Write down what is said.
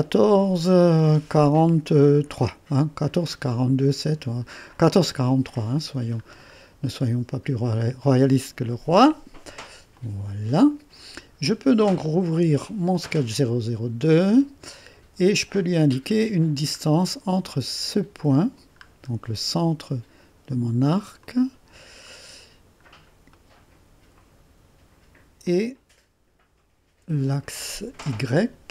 14,43, hein, 14,42,7, 14,43, hein, ne soyons pas plus royalistes que le roi. Voilà. Je peux donc rouvrir mon sketch 002 et je peux lui indiquer une distance entre ce point, donc le centre de mon arc, et l'axe Y,